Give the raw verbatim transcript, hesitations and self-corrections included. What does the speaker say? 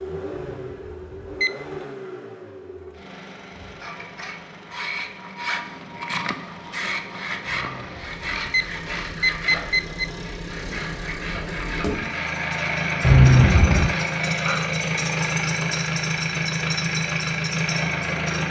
(no speech)